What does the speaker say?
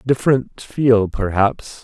different feel, perhaps.